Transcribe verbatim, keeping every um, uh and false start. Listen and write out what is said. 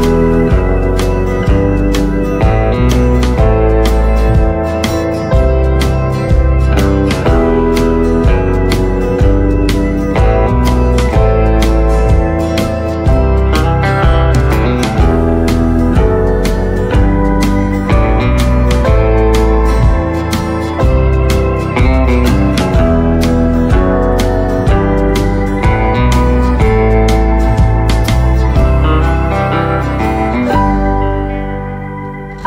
(no speech)